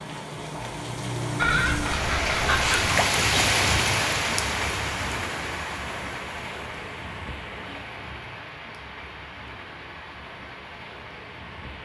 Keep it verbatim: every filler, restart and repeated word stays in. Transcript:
(no speech)